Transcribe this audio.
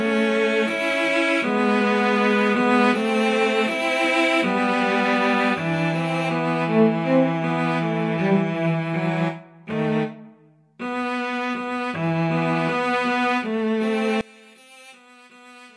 (no speech)